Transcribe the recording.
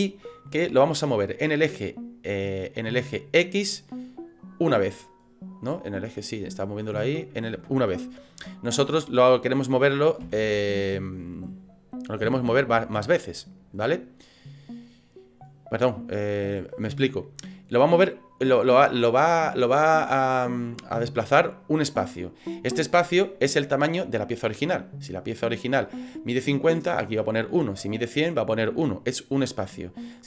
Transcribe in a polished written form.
y que lo vamos a mover en el eje X una vez, ¿no? En el eje, sí, está moviéndolo ahí una vez. Nosotros queremos moverlo más veces, ¿vale? Perdón, me explico. Lo va a mover, lo va a desplazar un espacio. Este espacio es el tamaño de la pieza original. Si la pieza original mide 50, aquí va a poner 1. Si mide 100, va a poner 1. Es un espacio.